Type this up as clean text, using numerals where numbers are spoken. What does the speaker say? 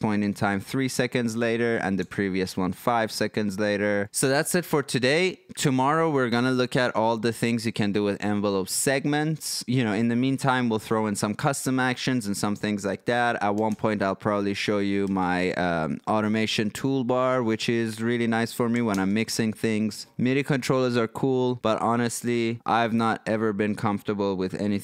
point in time 3 seconds later, and the previous one 5 seconds later. So that's it for today. Tomorrow we're gonna look at all the things you can do with envelope segments. You know, in the meantime, we'll throw in some custom actions and some things like that. At one point I'll probably show you my automation toolbar, which is really nice for me when I'm mixing things. MIDI controllers are cool, but honestly I've not ever been comfortable with anything